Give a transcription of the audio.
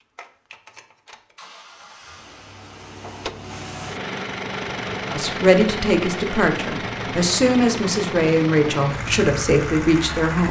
ready to take his departure as soon as Mrs. Ray and Rachel should have safely reached their home.